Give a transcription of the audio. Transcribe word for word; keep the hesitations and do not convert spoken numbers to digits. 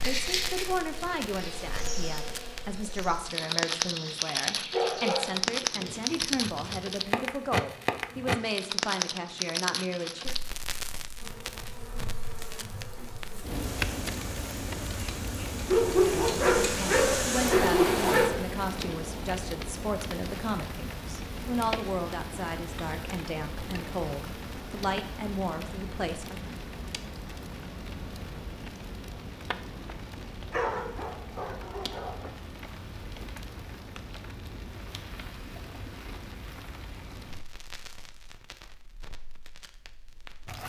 It's his good Warner flag, you understand, he added, as Mister Rossiter emerged from his lair. And Eccentric and Sandy Turnbull headed a beautiful goal. He was amazed to find the cashier not merely cheap. He went about his business in a costume which suggested the sportsman of the comic papers, when all the world outside is dark and damp and cold. The light and warmth of the place are